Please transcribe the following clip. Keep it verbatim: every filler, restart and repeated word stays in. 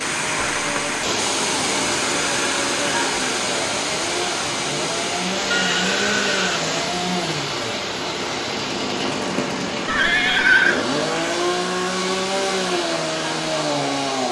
(no speech)